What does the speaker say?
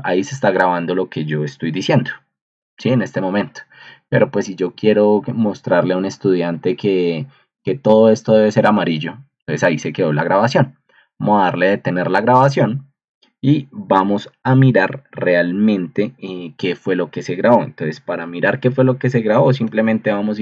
ahí se está grabando lo que yo estoy diciendo, ¿sí? En este momento. Pero pues si yo quiero mostrarle a un estudiante que todo esto debe ser amarillo, entonces ahí se quedó la grabación. Vamos a darle a detener la grabación y vamos a mirar realmente qué fue lo que se grabó. Entonces para mirar qué fue lo que se grabó simplemente vamos